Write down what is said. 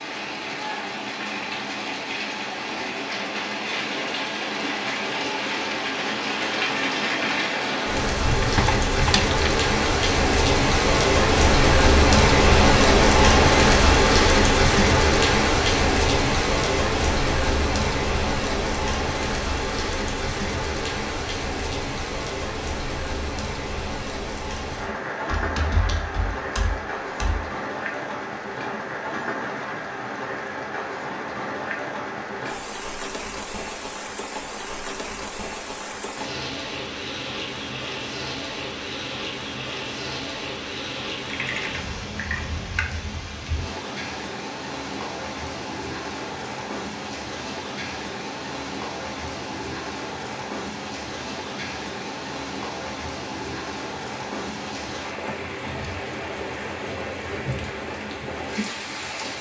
(no speech)